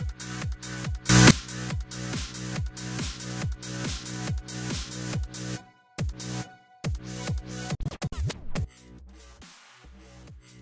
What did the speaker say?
(no speech)